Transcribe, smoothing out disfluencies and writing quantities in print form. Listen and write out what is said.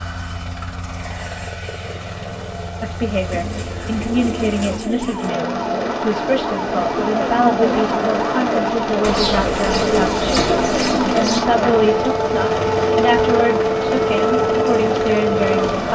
Of behavior, in communicating it to Mr. Doolittle, it was first difficult, but infallibly beautiful, the contents of the words he jotted down without shame, and without belief took not, and afterward took in, according to their invariable